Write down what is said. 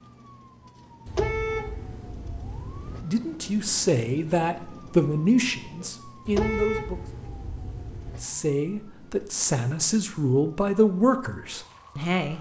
Didn't you say that the Venusians in those books say that Sanus is ruled by the workers? Hey,